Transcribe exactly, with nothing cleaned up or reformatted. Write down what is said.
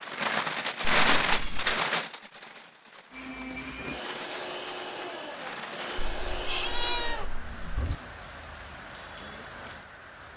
(no speech)